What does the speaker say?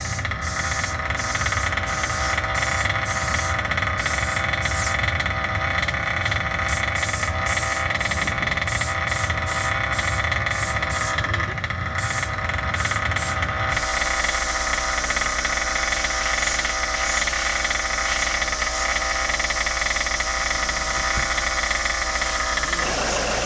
(no speech)